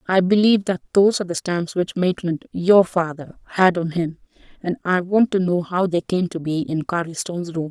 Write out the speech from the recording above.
I believe that those are the stamps which Maitland, your father, had on him, and I want to know how they came to be in Carrie Stone's room.